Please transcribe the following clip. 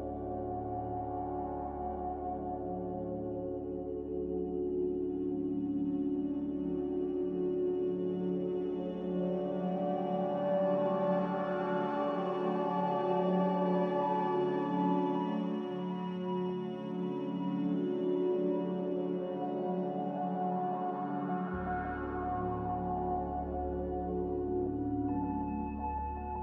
(no speech)